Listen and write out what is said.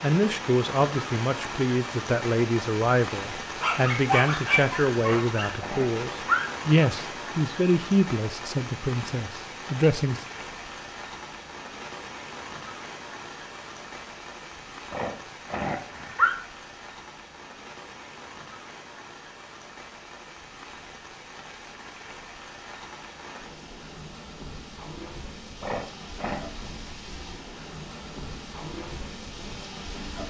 Anushka was obviously much pleased with that lady's arrival and began to chatter away without a pause. "Yes, he's very heedless," said the princess, addressing